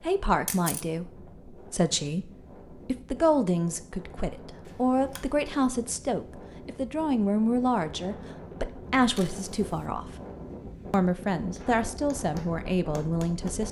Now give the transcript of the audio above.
Hay Park might do, said she, if the Goldings could quit it, or the great house at Stoke, if the drawing-room were larger, but Ashworth is too far off. Former friends, there are still some who are able and willing to assist